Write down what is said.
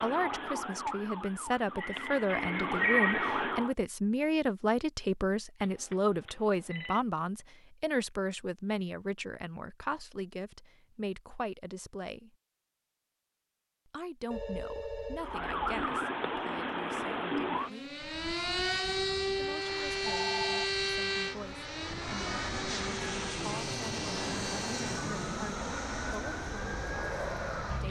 A large Christmas tree had been set up at the further end of the room, and with its myriad of lighted tapers and its load of toys and bonbons, interspersed with many a richer and more costly gift, made quite a display. "I don't know. Nothing, I guess," replied Lucy indignantly. The motionless head had a dissenting voice, and in a few moments all sat down in a room full of fun.